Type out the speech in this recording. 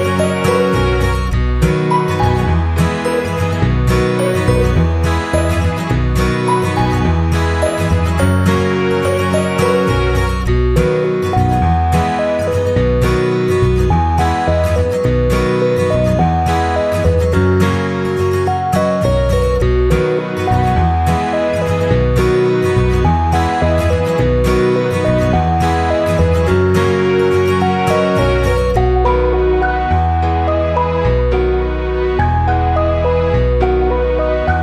(no speech)